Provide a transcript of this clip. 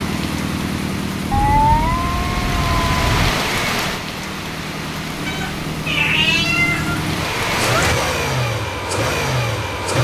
(no speech)